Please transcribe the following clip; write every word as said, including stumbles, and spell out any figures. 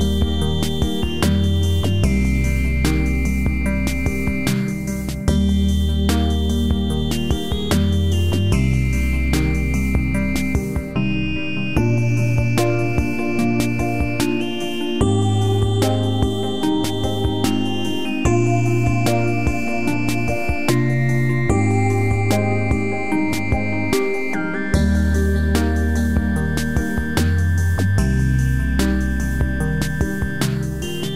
(no speech)